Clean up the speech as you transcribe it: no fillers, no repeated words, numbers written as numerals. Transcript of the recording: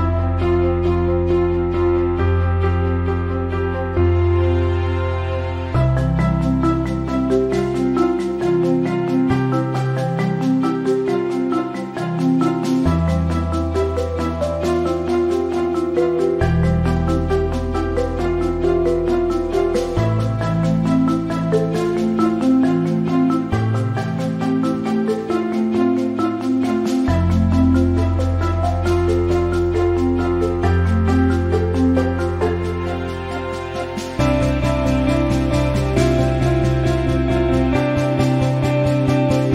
(no speech)